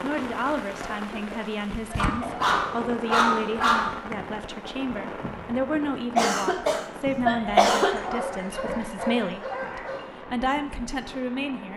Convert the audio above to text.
nor did Oliver's time hang heavy on his hands, although the young lady had not yet left her chamber, and there were no evening walks, save now and then at a short distance with Mrs. Maylie. "And I am content to remain here,"